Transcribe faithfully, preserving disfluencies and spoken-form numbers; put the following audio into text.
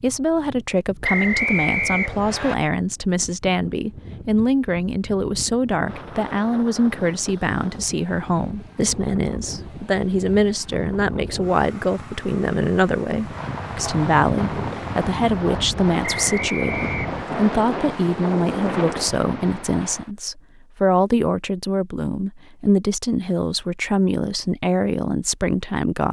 Isabella had a trick of coming to the manse on plausible errands to Missus Danby, and lingering until it was so dark that Alan was in courtesy bound to see her home. This man is. Then he's a minister, and that makes a wide gulf between them in another way. Brixton Valley, at the head of which the manse was situated, and thought that Eden might have looked so in its innocence, for all the orchards were abloom, and the distant hills were tremulous and aerial in springtime gauze.